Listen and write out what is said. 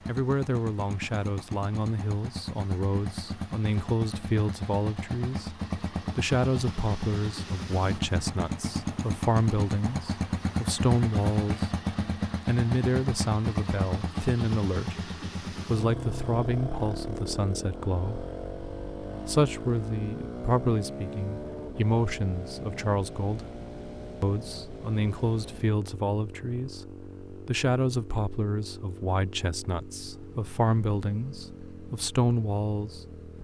Everywhere there were long shadows lying on the hills, on the roads, on the enclosed fields of olive trees. The shadows of poplars, of wide chestnuts, of farm buildings, of stone walls, and in midair the sound of a bell, thin and alert, was like the throbbing pulse of the sunset glow. Such were the, properly speaking, emotions of Charles Gould. Roads, on the enclosed fields of olive trees, the shadows of poplars, of wide chestnuts, of farm buildings, of stone walls,